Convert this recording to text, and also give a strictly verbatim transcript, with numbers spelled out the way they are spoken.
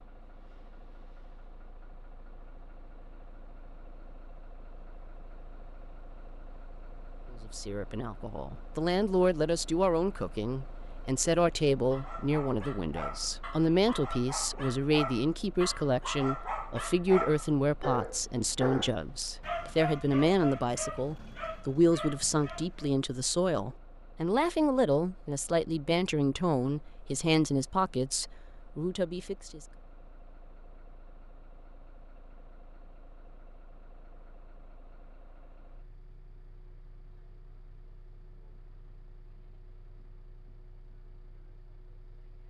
Of syrup and alcohol. The landlord let us do our own cooking and set our table near one of the windows. On the mantelpiece was arrayed the innkeeper's collection of figured earthenware pots and stone jugs. If there had been a man on the bicycle, the wheels would have sunk deeply into the soil. And laughing a little, in a slightly bantering tone, his hands in his pockets, Rouletabille fixed his...